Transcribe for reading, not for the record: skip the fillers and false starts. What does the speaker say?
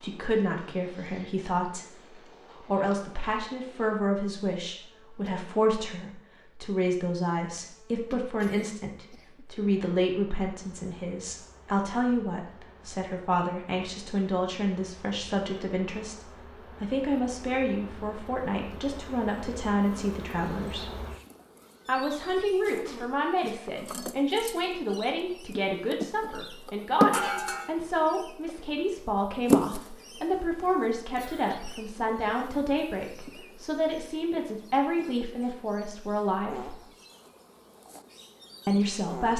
She could not care for him, he thought, or else the passionate fervor of his wish would have forced her to raise those eyes, if but for an instant, to read the late repentance in his. "I'll tell you what," said her father, anxious to indulge her in this fresh subject of interest. "I think I must spare you for a fortnight, just to run up to town and see the travelers." "I was hunting roots for my medicine, and just went to the wedding to get a good supper, and got it. And so Miss Katie's ball came off, and the performers kept it up from sundown till daybreak, so that it seemed as if every leaf in the forest were alive." "And yourself?" asked